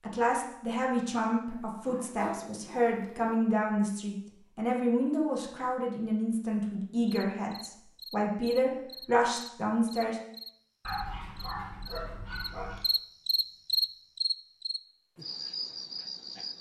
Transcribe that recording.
At last the heavy tramp of footsteps was heard coming down the street, and every window was crowded in an instant with eager heads, while Peter rushed downstairs.